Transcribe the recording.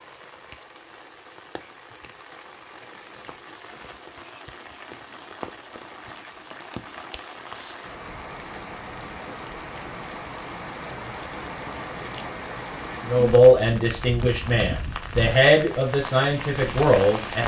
Noble and distinguished man, the head of the scientific world,